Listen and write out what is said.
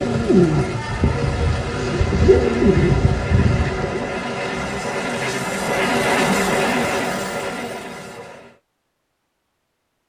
(no speech)